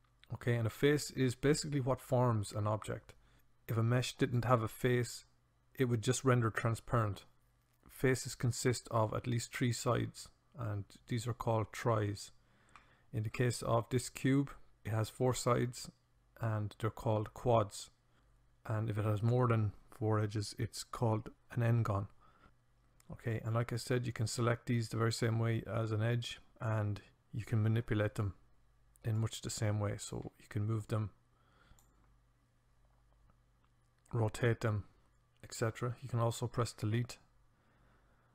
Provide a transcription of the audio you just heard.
Okay, and a face is basically what forms an object. If a mesh didn't have a face, it would just render transparent. Faces consist of at least 3 sides, and these are called tries. In the case of this cube, it has 4 sides, and they're called quads. And if it has more than 4 edges, it's called an n-gon. Okay, and like I said, you can select these the very same way as an edge, and you can manipulate them in much the same way. So you can move them, rotate them, etc. You can also press delete,